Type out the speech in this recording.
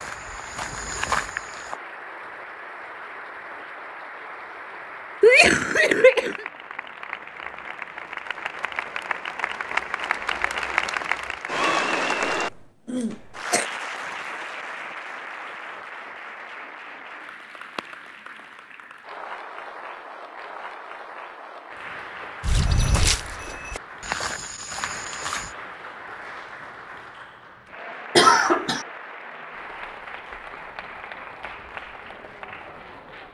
(no speech)